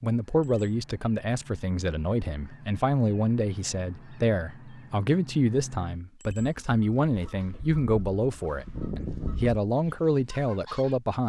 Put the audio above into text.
when the poor brother used to come to ask for things that annoyed him, and finally one day he said, "There, I'll give it to you this time, but the next time you want anything, you can go below for it." He had a long curly tail that curled up behind.